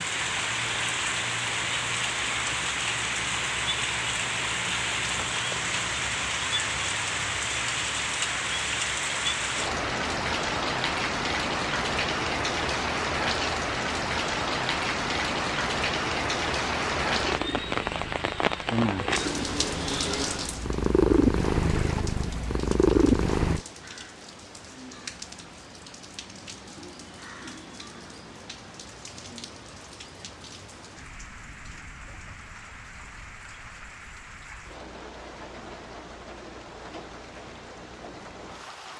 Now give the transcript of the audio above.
(no speech)